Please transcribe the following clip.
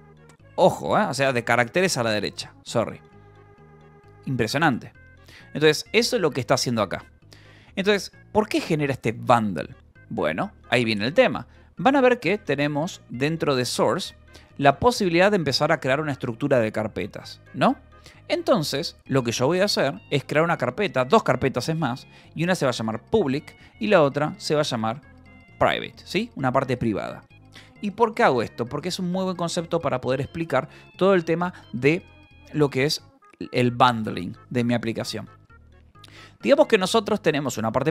Ojo, o sea, de caracteres a la derecha. Sorry. Impresionante. Entonces, eso es lo que está haciendo acá. Entonces, ¿por qué genera este bundle? Bueno, ahí viene el tema. Van a ver que tenemos dentro de Source la posibilidad de empezar a crear una estructura de carpetas, ¿no? Entonces, lo que yo voy a hacer es crear una carpeta, 2 carpetas es más, y una se va a llamar Public y la otra se va a llamar Private, ¿sí? Una parte privada. ¿Y por qué hago esto? Porque es un muy buen concepto para poder explicar todo el tema de lo que es el bundling de mi aplicación. Digamos que nosotros tenemos una parte